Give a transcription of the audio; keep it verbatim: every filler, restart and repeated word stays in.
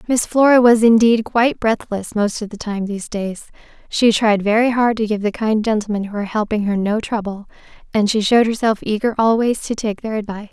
Miss Flora was indeed quite breathless most of the time these days. She tried very hard to give the kind gentlemen who were helping her no trouble, and she showed herself eager always to take their advice.